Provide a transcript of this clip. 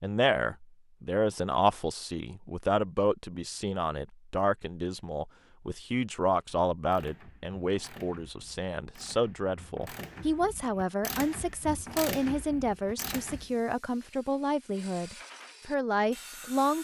And there is an awful sea, without a boat to be seen on it, dark and dismal, with huge rocks all about it, and waste borders of sand, so dreadful. He was, however, unsuccessful in his endeavors to secure a comfortable livelihood. Her life, long